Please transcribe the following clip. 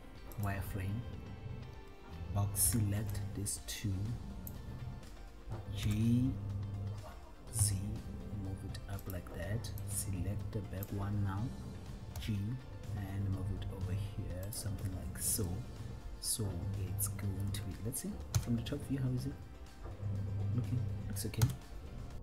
wireframe, box select this two, J, Z, move it up like that, select the back one now, G, and move it over here, something like so. So it's going to be, let's see from the top view, how is it looking? Looks okay.